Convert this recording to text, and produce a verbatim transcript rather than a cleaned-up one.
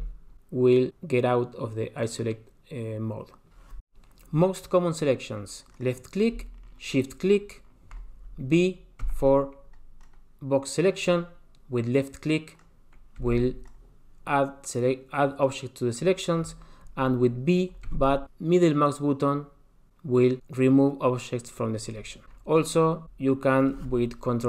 will get out of the isolate uh, mode. Most common selections: left click, shift click, B for box selection. With left click will add select add object to the selections, and with B but middle mouse button will remove objects from the selection. Also, you can with control